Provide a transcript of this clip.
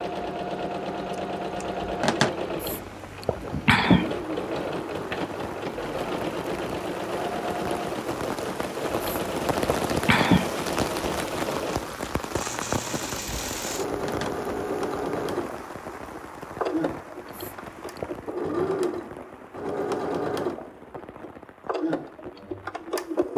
(no speech)